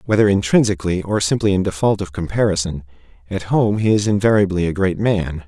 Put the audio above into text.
Whether intrinsically or simply in default of comparison, at home he is invariably a great man,